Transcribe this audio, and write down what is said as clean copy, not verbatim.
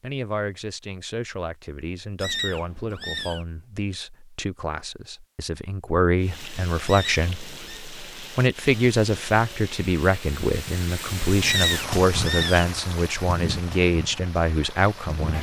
Any of our existing social activities, industrial and political, fall in these two classes of inquiry and reflection. When it figures as a factor to be reckoned with in the completion of a course of events in which one is engaged and by whose outcome one